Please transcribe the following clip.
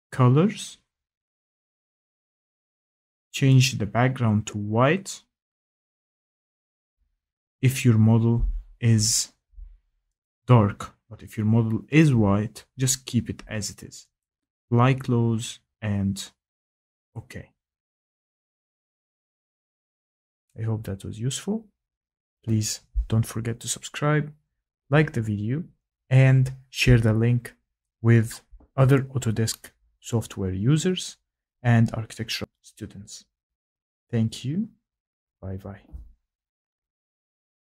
colors, change the background to white if your model is dark, but if your model is white, just keep it as it is. Apply close and OK. I hope that was useful. Please don't forget to subscribe, like the video, and share the link with other Autodesk software users and architectural students. Thank you. Bye-bye.